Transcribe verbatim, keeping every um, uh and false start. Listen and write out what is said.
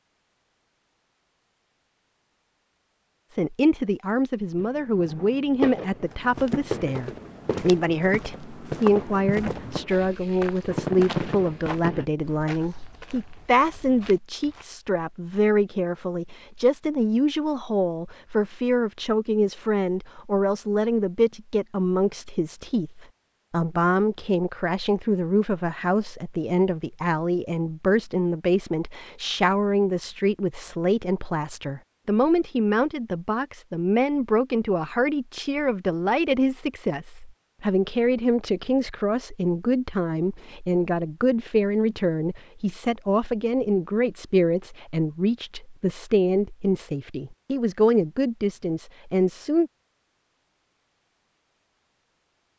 and into the arms of his mother, who was waiting him at the top of the stair. "Anybody hurt?" he inquired, struggling with a sleeve full of dilapidated lining. He fastened the cheek strap very carefully, just in the usual hole, for fear of choking his friend, or else letting the bit get amongst his teeth. A bomb came crashing through the roof of a house at the end of the alley and burst in the basement, showering the street with slate and plaster. The moment he mounted the box, the men broke into a hearty cheer of delight at his success. Having carried him to King's Cross in good time, and got a good fare in return, he set off again in great spirits, and reached the stand in safety. He was going a good distance, and soon